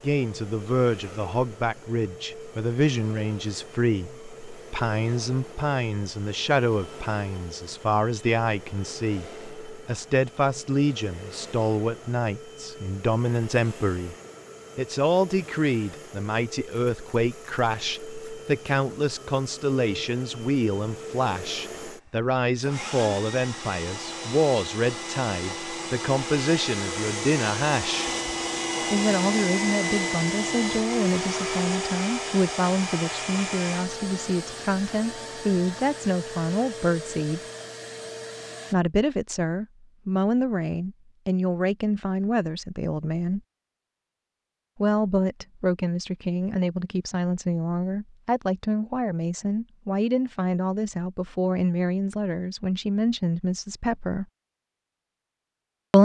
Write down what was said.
Gain to the verge of the Hogback Ridge, where the vision range is free. Pines and the shadow of pines as far as the eye can see. A steadfast legion of stalwart knights in dominant empery. It's all decreed, the mighty earthquake crash, the countless constellations wheel and flash, the rise and fall of empires, war's red tide, the composition of your dinner hash. Is that all there is in that big bundle, said Joel in a disappointed tone, who had followed with extreme curiosity to see its content? Food, that's no fun, old birdseed. Not a bit of it, sir. Mow in the rain, and you'll rake in fine weather, said the old man. Well, but, broke in Mr. King, unable to keep silence any longer, I'd like to inquire, Mason, why you didn't find all this out before in Marian's letters when she mentioned Mrs. Pepper.